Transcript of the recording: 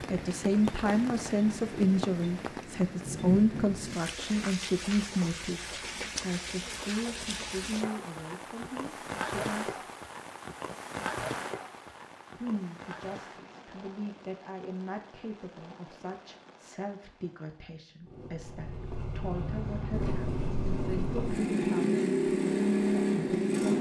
At the same time, a sense of injury had its own construction and Sydney's motive. Was the school to Sydney away from him? To justice, to believe that I am not capable of such self-degradation as that, told her what had happened, and then